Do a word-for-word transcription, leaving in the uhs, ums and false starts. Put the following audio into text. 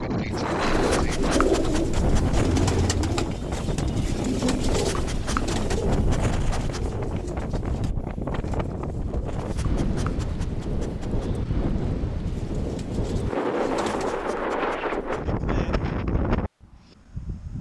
(no speech)